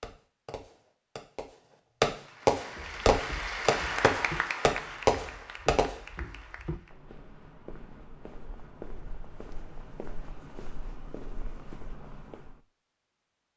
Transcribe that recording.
(no speech)